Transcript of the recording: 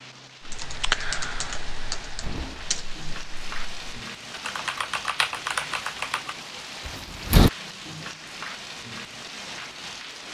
(no speech)